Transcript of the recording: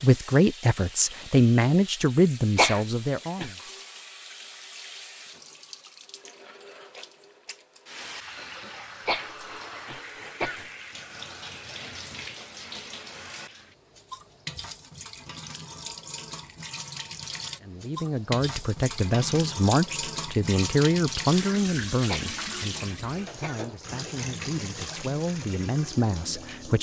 With great efforts, they managed to rid themselves of their army. And leaving a guard to protect the vessels, marched to the interior, plundering and burning, and from time to time dispatching his booty to swell the immense mass which